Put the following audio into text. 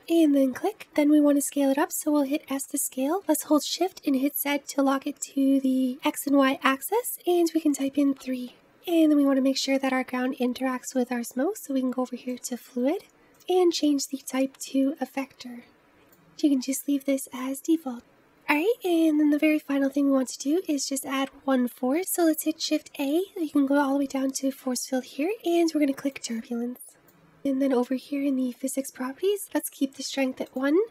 And then click. Then we want to scale it up, so we'll hit S to scale. Let's hold Shift and hit Z to lock it to the X and Y axis, and we can type in 3. And then we want to make sure that our ground interacts with our smoke, so we can go over here to Fluid and change the type to Effector. You can just leave this as default. Alright, and then the very final thing we want to do is just add one force. So let's hit Shift A. You can go all the way down to Force Field here, and we're going to click Turbulence. And then over here in the Physics Properties, let's keep the Strength at 1.